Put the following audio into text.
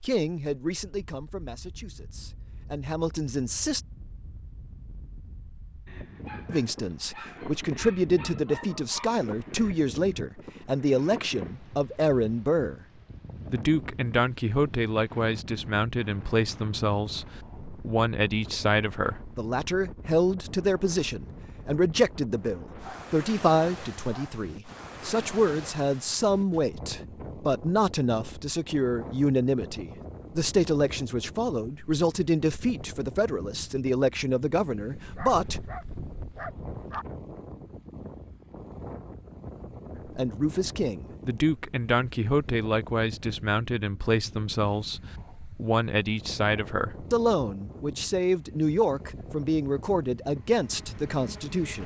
King had recently come from Massachusetts, and Hamilton's insistence Livingston's, which contributed to the defeat of Schuyler 2 years later and the election of Aaron Burr. The Duke and Don Quixote likewise dismounted and placed themselves one at each side of her. The latter held to their position and rejected the bill, 35 to 23. Such words had some weight, but not enough to secure unanimity. The state elections which followed resulted in defeat for the Federalists in the election of the governor, but and Rufus King. The Duke and Don Quixote likewise dismounted and placed themselves one at each side of her. Alone, which saved New York from being recorded against the Constitution.